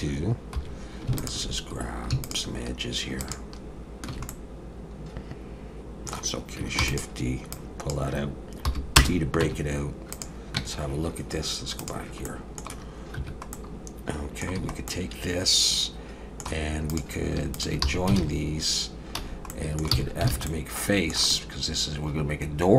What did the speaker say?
2. Let's just grab some edges here. It's okay, shifty, pull that out, P to break it out. Let's have a look at this. Let's go back here. Okay, we could take this and we could say join these, and we could F to make a face, because this is, we're going to make a door.